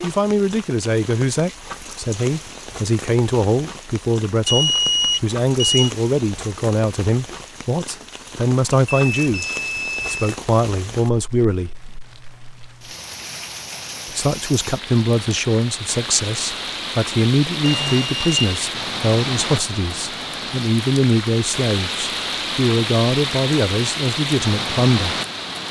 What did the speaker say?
"You find me ridiculous, eh, Cahusac?" said he, as he came to a halt before the Breton, whose anger seemed already to have gone out of him. "What? Then must I find you?" He spoke quietly, almost wearily. Such was Captain Blood's assurance of success that he immediately freed the prisoners held as hostages, and even the negro slaves, who were regarded by the others as legitimate plunder.